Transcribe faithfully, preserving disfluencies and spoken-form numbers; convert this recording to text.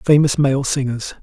famous male singers.